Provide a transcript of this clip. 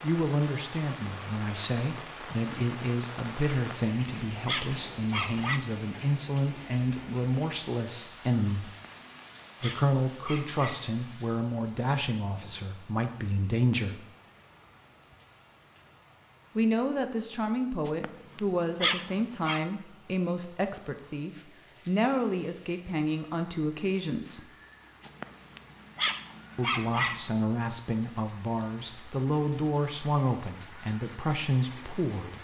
You will understand me when I say that it is a bitter thing to be helpless in the hands of an insolent and remorseless enemy. The colonel could trust him where a more dashing officer might be in danger. We know that this charming poet, who was at the same time a most expert thief, narrowly escaped hanging on 2 occasions. With locks and a rasping of bars, the low door swung open, and the Prussians poured